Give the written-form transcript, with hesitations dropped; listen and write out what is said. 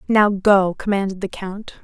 "Now go," commanded the Count.